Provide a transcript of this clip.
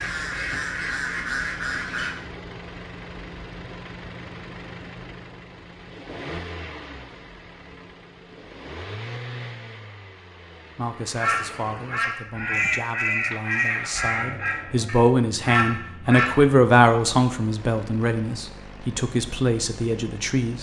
Malchus asked his father, as with a bundle of javelins lying by his side, his bow in his hand, and a quiver of arrows hung from his belt in readiness, he took his place at the edge of the trees.